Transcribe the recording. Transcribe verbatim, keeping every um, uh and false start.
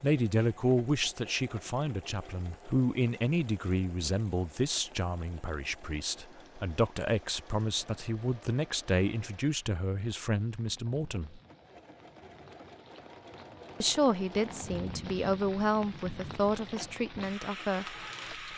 Lady Delacour wished that she could find a chaplain who in any degree resembled this charming parish priest, and Doctor X promised that he would the next day introduce to her his friend Mister Morton. Sure, he did seem to be overwhelmed with the thought of his treatment of her,